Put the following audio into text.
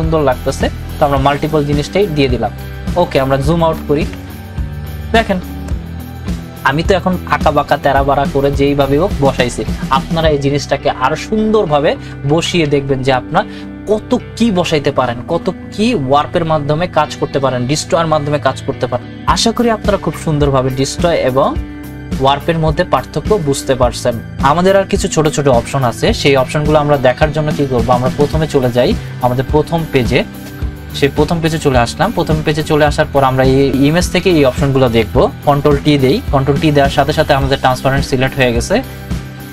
সুন্দর লাগতেছে, তো আমরা মাল্টিপল জিনিসটাই দিয়ে দিলাম। ওকে, আমরা জুম আউট করি। দেখেন আমি তো এখন আঁকা বাঁকা তেরা বাড়া করে যেইভাবে হোক বসাইছি, আপনারা এই জিনিসটাকে আরো সুন্দরভাবে বসিয়ে দেখবেন যে আপনার কত কি বসাইতে পারেন, কত কি ওয়ার্পের মাধ্যমে কাজ করতে পারেন, ডিস্ট্রয়ের মাধ্যমে কাজ করতে পারেন। আশা করি আপনারা খুব সুন্দরভাবে ডিস্ট্রয় এবং ওয়ার্পের মধ্যে পার্থক্য বুঝতে পারছেন। আমাদের আর কিছু ছোট ছোট অপশন আছে, সেই অপশনগুলো আমরা দেখার জন্য কি করব, আমরা প্রথমে চলে যাই আমাদের প্রথম পেজে। সেই প্রথম পেজে চলে আসলাম। প্রথম পেজে চলে আসার পর আমরা এই ইমেজ থেকে এই অপশনগুলো দেখব। কন্ট্রোল টি দেই, কন্ট্রোল টি দেওয়ার সাথে সাথে আমাদের ট্রান্সপারেন্ট সিলেক্ট হয়ে গেছে।